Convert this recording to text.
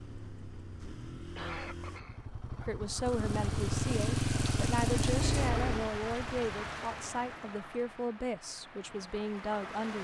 It was so hermetically sealed that neither Josiana nor Lord David caught sight of the fearful abyss which was being dug under